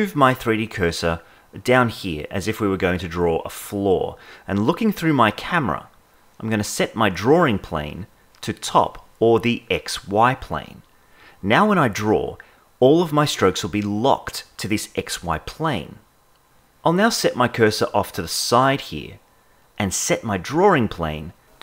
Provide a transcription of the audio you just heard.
Move my 3D cursor down here as if we were going to draw a floor. And looking through my camera, I'm going to set my drawing plane to top, or the XY plane. Now when I draw, all of my strokes will be locked to this XY plane. I'll now set my cursor off to the side here and set my drawing plane